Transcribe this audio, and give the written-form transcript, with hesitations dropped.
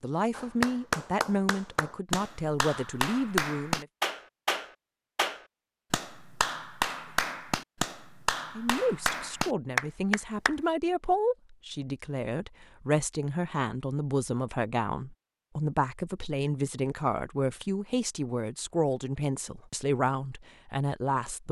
The life of me, at that moment, I could not tell whether to leave the room. "A most extraordinary thing has happened, my dear Paul," she declared, resting her hand on the bosom of her gown. On the back of a plain visiting card were a few hasty words scrawled in pencil, round, and at last